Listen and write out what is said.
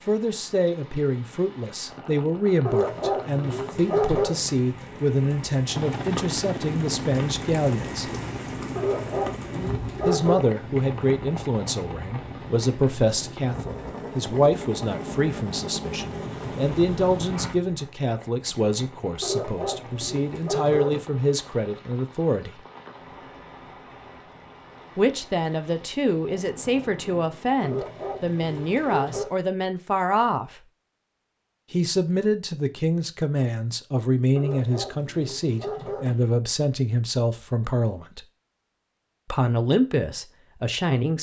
Further stay appearing fruitless, they were re-embarked, and the fleet put to sea with an intention of intercepting the Spanish galleons. His mother, who had great influence over him, was a professed Catholic. His wife was not free from suspicion, and the indulgence given to Catholics was, of course, supposed to proceed entirely from his credit and authority. Which, then, of the two is it safer to offend, the men near us or the men far off? He submitted to the king's commands of remaining at his country seat and of absenting himself from Parliament. Upon Olympus, a shining